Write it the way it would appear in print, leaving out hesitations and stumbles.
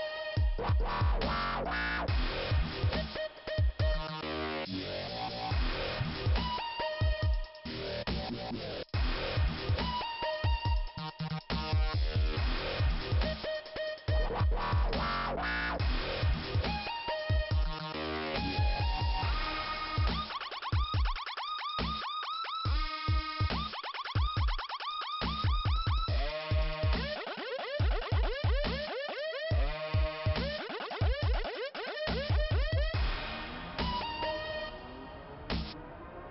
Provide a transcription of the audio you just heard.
(no speech)